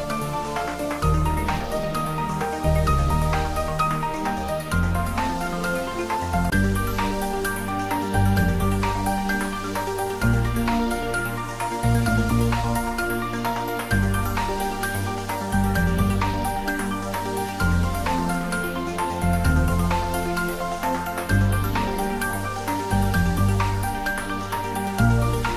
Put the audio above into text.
(no speech)